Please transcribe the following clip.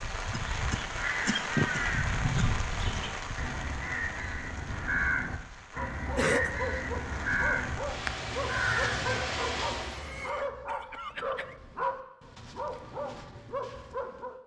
(no speech)